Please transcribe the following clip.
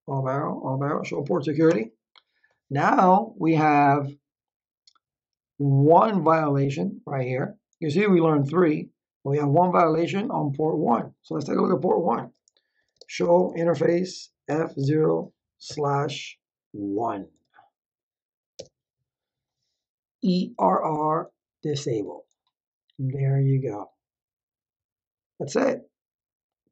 all barrel, show port security. Now we have one violation right here. You see we learned 3. We have one violation on port 1. So let's take a look at port 1. Show interface F0/1. ERR disable. There you go. That's it.